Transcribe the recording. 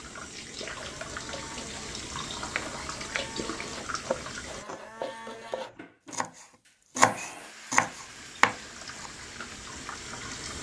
(no speech)